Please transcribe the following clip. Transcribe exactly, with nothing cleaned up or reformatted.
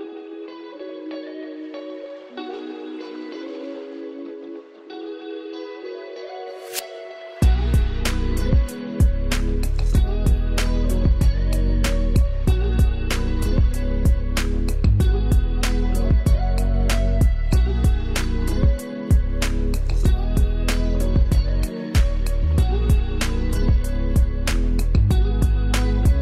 (no speech)